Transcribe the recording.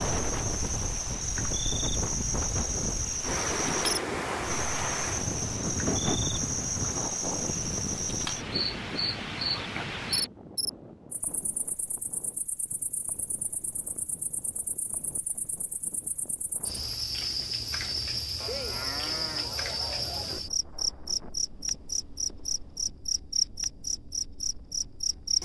(no speech)